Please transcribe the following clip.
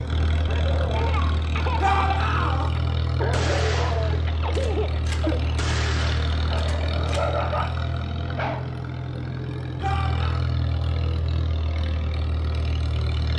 (no speech)